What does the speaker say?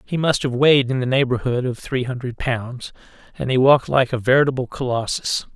He must have weighed in the neighborhood of 300 pounds, and he walked like a veritable colossus.